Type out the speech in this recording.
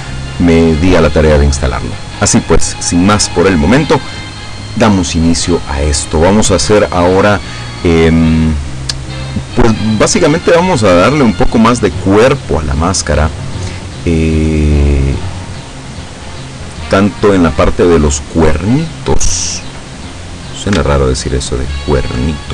me di a la tarea de instalarlo. Así pues, sin más por el momento, damos inicio a esto. Vamos a hacer ahora, pues básicamente vamos a darle un poco más de cuerpo a la máscara, tanto en la parte de los cuernitos. Suena raro decir eso de cuernito.